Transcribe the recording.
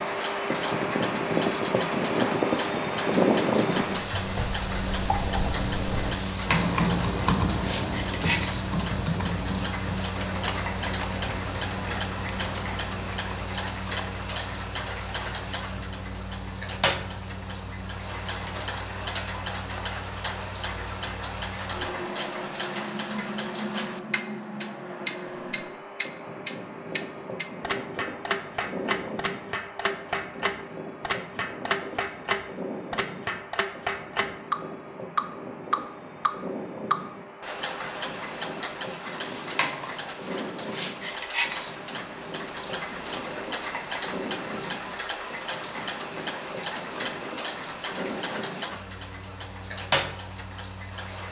(no speech)